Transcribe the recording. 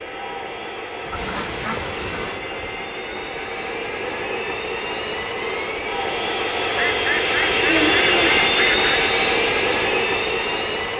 (no speech)